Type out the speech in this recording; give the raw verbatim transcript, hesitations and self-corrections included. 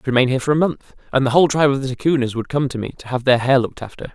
remain here for a month, and the whole tribe of the Takunas would come to me to have their hair looked after.